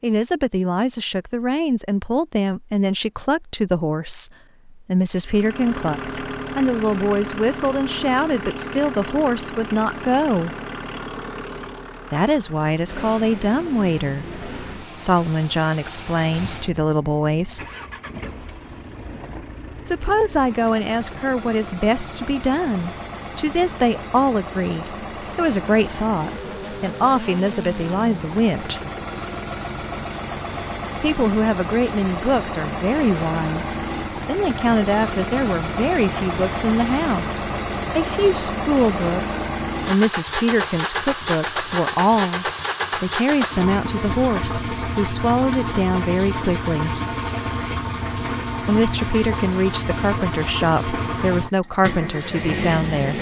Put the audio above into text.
Elizabeth Eliza shook the reins and pulled them, and then she clucked to the horse, and Mrs. Peterkin clucked, and the little boys whistled and shouted, but still the horse would not go. "That is why it is called a dumb waiter," Solomon John explained to the little boys. "Suppose I go and ask her what is best to be done." To this they all agreed. It was a great thought, and off Elizabeth Eliza went. People who have a great many books are very wise. Then they counted up that there were very few books in the house. A few school books, and Mrs. Peterkin's cookbook were all. They carried some out to the horse, who swallowed it down very quickly. When Mr. Peterkin reached the carpenter's shop, there was no carpenter to be found there.